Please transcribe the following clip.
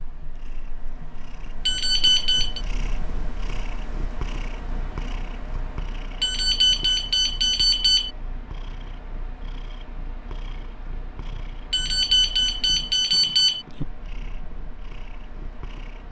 (no speech)